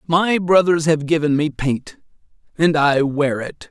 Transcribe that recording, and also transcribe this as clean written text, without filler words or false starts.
My brothers have given me paint, and I wear it.